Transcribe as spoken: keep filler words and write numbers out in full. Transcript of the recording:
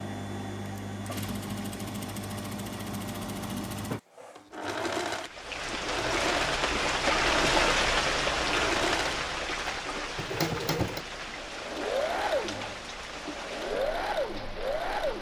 (no speech)